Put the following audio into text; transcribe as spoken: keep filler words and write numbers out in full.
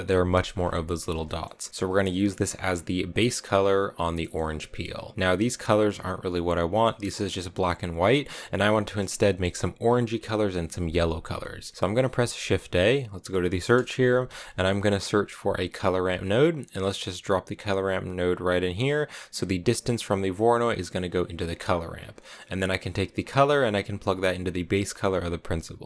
there are much more of those little dots. So we're going to use this as the base color on the orange peel. Now these colors aren't really what I want. This is just black and white, and I want to instead make some orangey colors and some yellow colors. So I'm going to press Shift A. Let's go to the search here, and I'm going to search for a color ramp node, and let's just drop the color ramp node right in here. So the distance from the Voronoi is going to go into the color ramp, and then I can take the color and I can plug that into the base color of the principle.